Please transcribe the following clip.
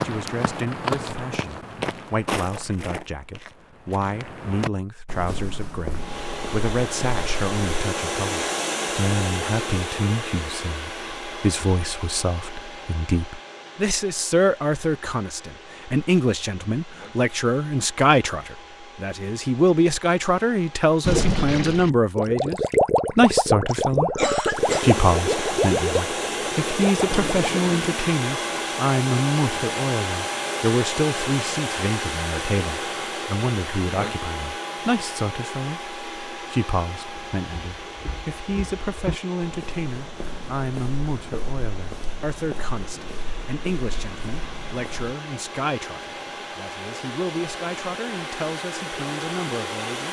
She was dressed in Earth fashion, white blouse and dark jacket, wide, knee-length trousers of gray, with a red sash her only touch of color. "I am happy to meet you, sir." His voice was soft and deep. "This is Sir Arthur Coniston, an English gentleman, lecturer and sky-trotter. That is, he will be a sky-trotter. He tells us he plans a number of voyages." "Nice sort of fellow." She paused, then added, "If he's a professional entertainer, I'm a motor oiler." There were still 3 seats vacant on our table. I wondered who would occupy them. "Nice sort of fellow." She paused, then added, "If he's a professional entertainer, I'm a motor oiler." Arthur Coniston, an English gentleman, lecturer and sky-trotter. That is, he will be a sky-trotter, and he tells us he plans a number of voyages.